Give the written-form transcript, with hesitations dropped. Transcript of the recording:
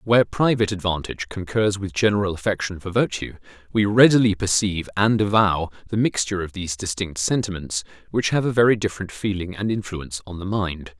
Where private advantage concurs with general affection for virtue, we readily perceive and avow the mixture of these distinct sentiments, which have a very different feeling and influence on the mind.